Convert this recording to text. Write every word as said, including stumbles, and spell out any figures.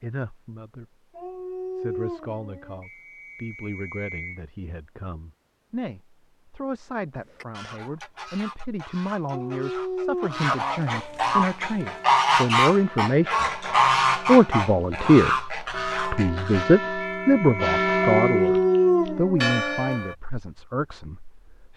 "Enough, mother," said Raskolnikov, deeply regretting that he had come. "Nay, throw aside that frown, Hayward, and in pity to my long years, suffer him to journey in our train." For more information, or to volunteer, please visit LibriVox dot org. Though we may find their presence irksome,